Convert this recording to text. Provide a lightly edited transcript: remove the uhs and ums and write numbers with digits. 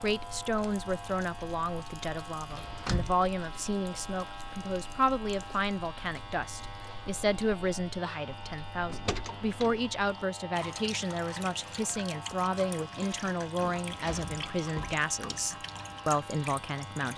Great stones were thrown up along with the jet of lava, and the volume of seeming smoke, composed probably of fine volcanic dust, is said to have risen to the height of 10,000. Before each outburst of agitation, there was much hissing and throbbing with internal roaring as of imprisoned gases, wealth in volcanic mountains.